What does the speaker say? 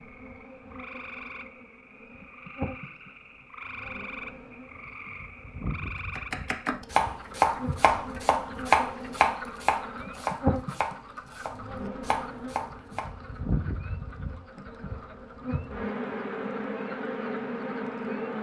(no speech)